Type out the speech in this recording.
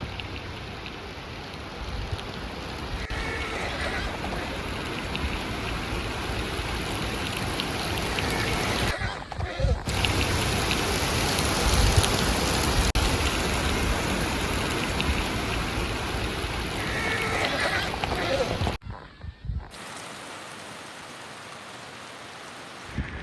(no speech)